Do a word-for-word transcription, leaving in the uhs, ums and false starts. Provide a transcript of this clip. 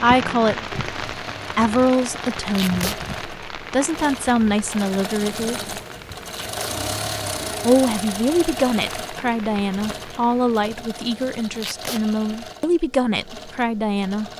I call it Averil's Atonement. Doesn't that sound nice and alliterative? Oh, have you really begun it? Cried Diana, all alight with eager interest in a moment. Really begun it? Cried Diana,